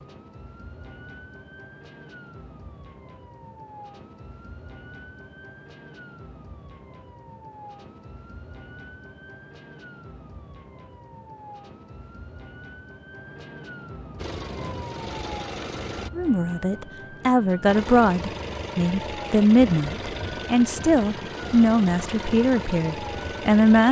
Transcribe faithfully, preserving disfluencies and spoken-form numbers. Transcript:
Rumor of it ever got abroad, made the midnight, and still no Master Peter appeared, and the master